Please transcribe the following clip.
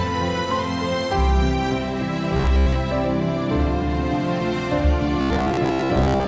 (no speech)